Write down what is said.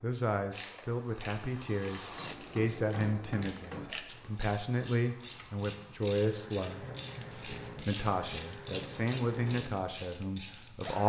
Those eyes, filled with happy tears, gazed at him timidly, compassionately, and with joyous love. Natásha, that same living Natásha whom of all